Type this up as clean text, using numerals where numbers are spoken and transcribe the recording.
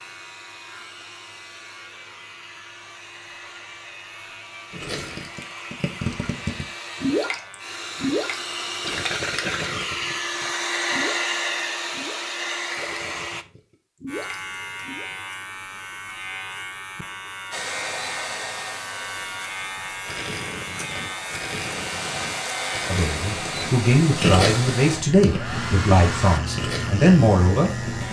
Who gained the prize in the race today, replied Franz. And then moreover,